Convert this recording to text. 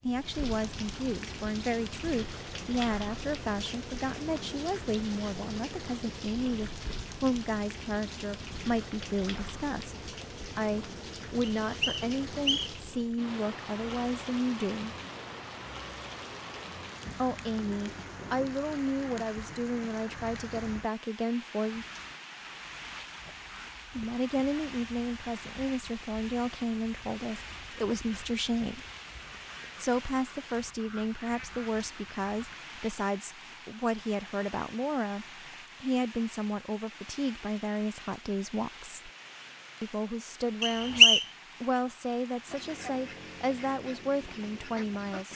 He actually was confused, for in very truth, he had, after a fashion, forgotten that she was Lady Morval, not the cousin Amy with whom Guy's character might be freely discussed. I would not for anything see you look otherwise than you do. Oh, Amy, I little knew what I was doing when I tried to get him back again for you. We met again in the evening, and presently Mr. Thorndale came and told us it was Mr. Shane. So passed the first evening, perhaps the worst because, besides what he had heard about Laura, he had been somewhat over-fatigued by various hot days' walks. People who stood round might well say that such a sight as that was worth coming 20 miles